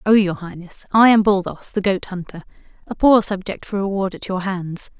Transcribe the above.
"Oh, your highness, I am Baldos, the goat hunter, a poor subject for reward at your hands.